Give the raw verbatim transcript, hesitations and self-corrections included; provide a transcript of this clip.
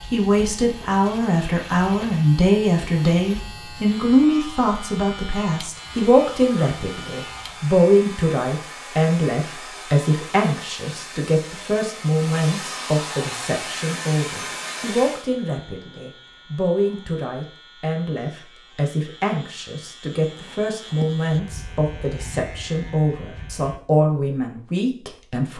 He wasted hour after hour and day after day in gloomy thoughts about the past. He walked in rapidly, bowing to right and left, as if anxious to get the first moments of the reception over. He walked in rapidly, bowing to right and left, as if anxious to get the first moments of the reception over. Thought all women weak and